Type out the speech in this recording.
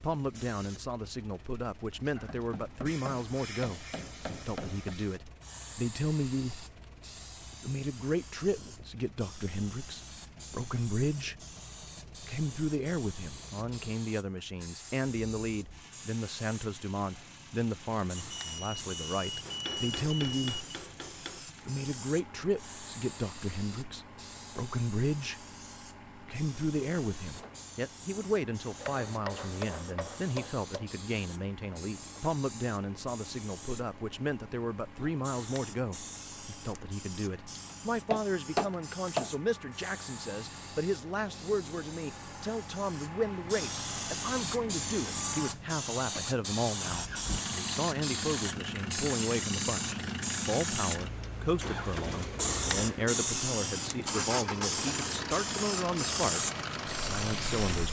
Tom looked down and saw the signal put up, which meant that there were but 3 miles more to go. He felt that he could do it. They tell me we made a great trip to get Dr. Hendricks. Broken Bridge. Came through the air with him. On came the other machines, Andy in the lead, then the Santos Dumont, then the Farman, and lastly the Wright. They tell me we made a great trip to get Dr. Hendricks. Broken Bridge. Came through the air with him. Yet he would wait until 5 miles from the end, and then he felt that he could gain and maintain a lead. Tom looked down and saw the signal put up, which meant that there were but 3 miles more to go. He felt that he could do it. My father has become unconscious, so Mr. Jackson says, but his last words were to me, tell Tom to win the race, and I'm going to do it. He was half a lap ahead of them all now. He saw Andy Fogel's machine pulling away from the bunch. All power, coasted for a moment, then ere the propeller had ceased revolving, if he could start the motor on the spark, silent cylinders